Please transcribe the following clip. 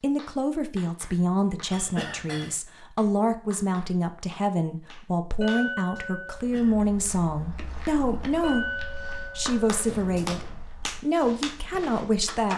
In the clover fields beyond the chestnut trees, a lark was mounting up to heaven while pouring out her clear morning song. "No, no," she vociferated. "No, you cannot wish that.